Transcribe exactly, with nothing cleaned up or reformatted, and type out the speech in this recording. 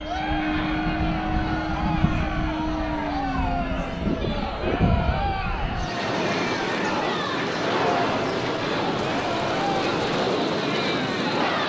(no speech)